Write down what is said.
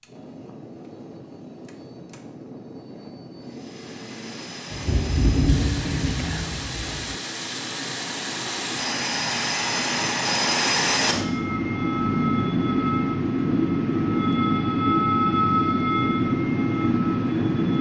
(no speech)